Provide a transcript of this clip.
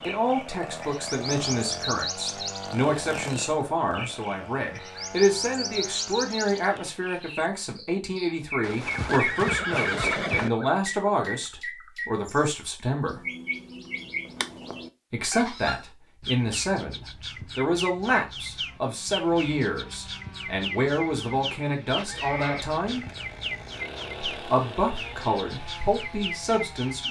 In all textbooks that mention this occurrence, no exceptions so far, so I've read, it is said that the extraordinary atmospheric effects of 1883 were first noticed in the last of August or the 1st of September. Except that, in the 7th, there was a lapse of several years. And where was the volcanic dust all that time? A buff-colored, pulpy substance